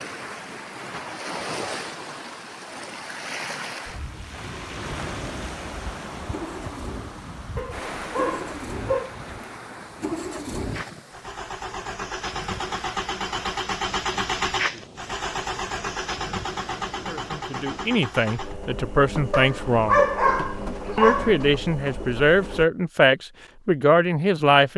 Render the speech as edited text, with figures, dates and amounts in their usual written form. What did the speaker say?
Do anything that the person thinks wrong. Our tradition has preserved certain facts regarding his life